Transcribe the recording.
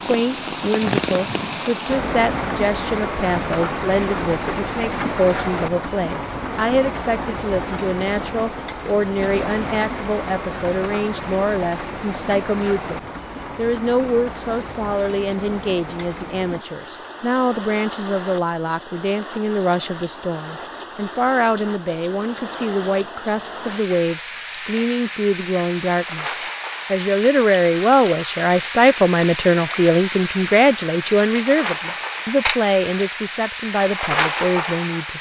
Quaint, whimsical, with just that suggestion of pathos blended with it which makes the portions of a play. I had expected to listen to a natural, ordinary, unactable episode arranged more or less in stichometrics. There is no work so scholarly and engaging as The Amateurs. Now the branches of the lilac were dancing in the rush of the storm, and far out in the bay one could see the white crests of the waves gleaming through the growing darkness. As your literary well-wisher, I stifle my maternal feelings and congratulate you unreservedly. Of the play and its reception by the public there is no need to